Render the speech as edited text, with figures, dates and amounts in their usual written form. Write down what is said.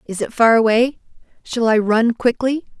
Is it far away? Shall I run quickly?